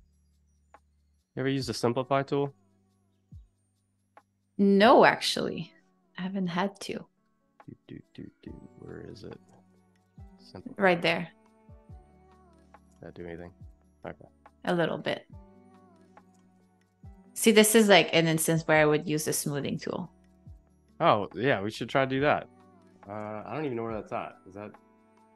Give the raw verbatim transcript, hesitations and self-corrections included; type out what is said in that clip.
You ever use the simplify tool? No, actually. I haven't had to. Do, do, do, do. Where is it? Simplify. Right there. Did that do anything? Okay. A little bit. See, this is like an instance where I would use the smoothing tool. Oh, yeah, we should try to do that. Uh, I don't even know where that's at. Is that